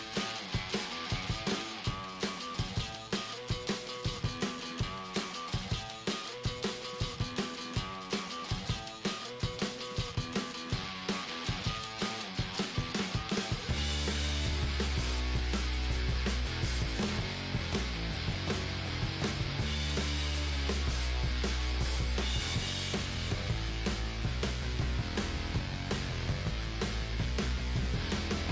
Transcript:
(no speech)